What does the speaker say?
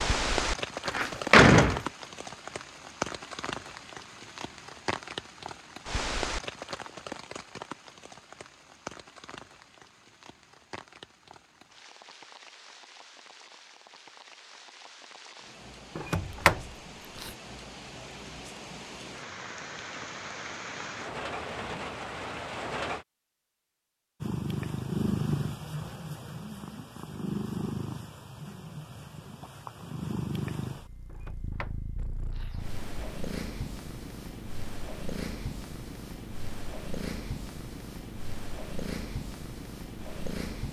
(no speech)